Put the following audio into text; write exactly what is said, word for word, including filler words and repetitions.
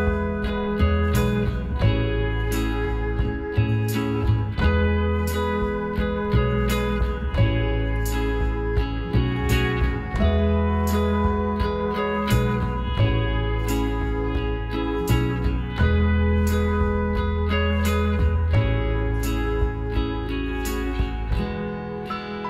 (no speech)